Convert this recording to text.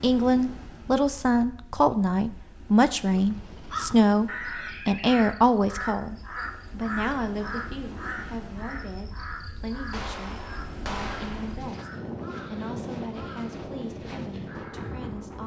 England, little sun, cold night, much rain, snow, and air always cold. But now I live with you, have warm bed, plenty victual, and even a bed, and also that it has pleased heaven to grant us